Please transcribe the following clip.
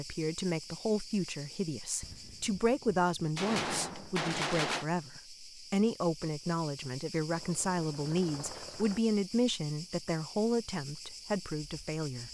appeared to make the whole future hideous. To break with Osmond once would be to break forever. Any open acknowledgement of irreconcilable needs would be an admission that their whole attempt had proved a failure.